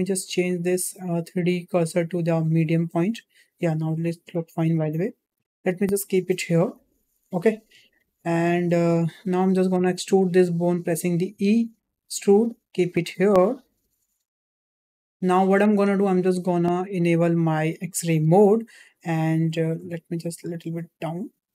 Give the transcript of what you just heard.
Just change this 3D cursor to the medium point. Yeah, now let's look fine. By the way, let me just keep it here. Okay, and now I'm just gonna extrude this bone, pressing the E, extrude, keep it here. Now what I'm gonna do, I'm just gonna enable my X-ray mode, and let me just a little bit down.